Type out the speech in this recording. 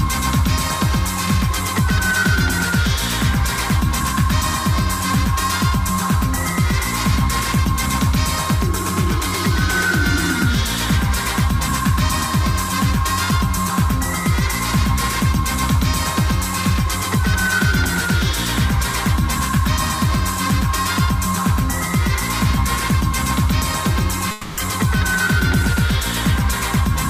(no speech)